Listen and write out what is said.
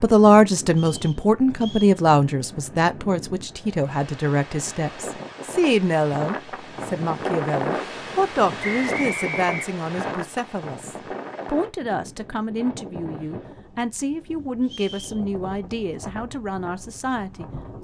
But the largest and most important company of loungers was that towards which Tito had to direct his steps. "See, Nello," said Machiavelli, "what doctor is this advancing on his Bucephalus?" "Appointed us to come and interview you and see if you wouldn't give us some new ideas how to run our society.